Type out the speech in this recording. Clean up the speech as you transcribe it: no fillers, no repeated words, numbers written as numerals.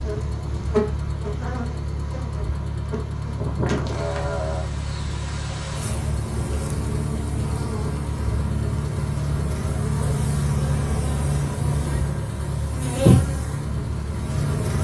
(no speech)